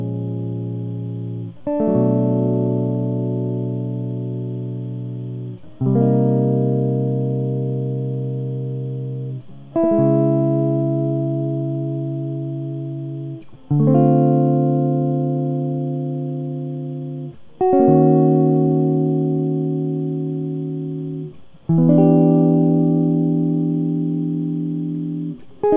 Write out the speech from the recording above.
(no speech)